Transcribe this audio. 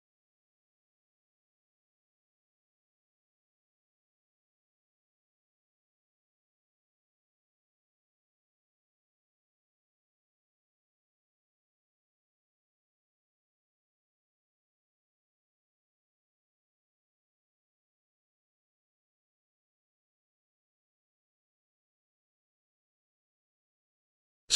(no speech)